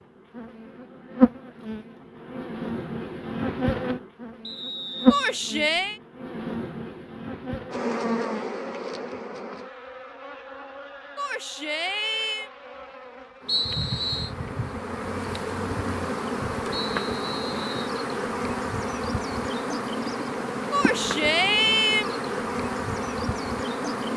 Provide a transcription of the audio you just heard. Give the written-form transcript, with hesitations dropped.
Horseshit! Horseshit!